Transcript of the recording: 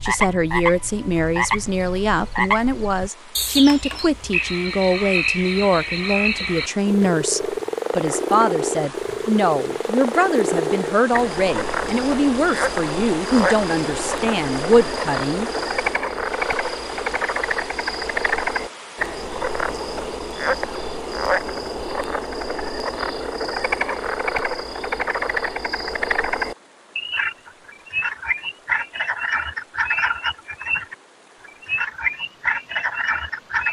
She said her year at St. Mary's was nearly up, and when it was, she meant to quit teaching and go away to New York and learn to be a trained nurse. But his father said, "No, your brothers have been hurt already, and it would be worse for you who don't understand wood cutting."